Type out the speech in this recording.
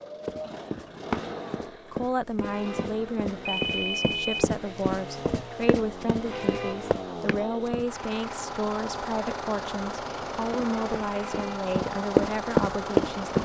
coal at the mines labor in the factories ships at the wharves trade with friendly countries the railways banks stores private fortunes all were mobilized and laid under whatever obligations the